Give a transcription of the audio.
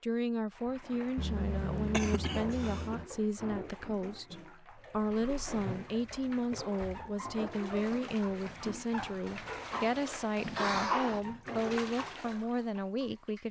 During our 4th year in China, when we were spending the hot season at the coast, our little son, 18 months old, was taken very ill with dysentery. Get a site for our home, but we looked for more than a week. We could